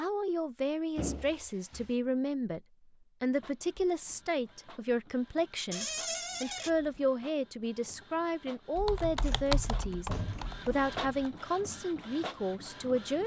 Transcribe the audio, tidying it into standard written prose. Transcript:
How are your various dresses to be remembered, and the particular state of your complexion and curl of your hair to be described in all their diversities, without having constant recourse to a journal?